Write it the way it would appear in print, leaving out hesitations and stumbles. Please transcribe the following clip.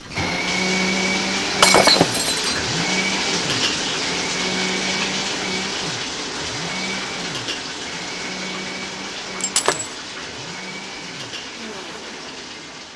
(no speech)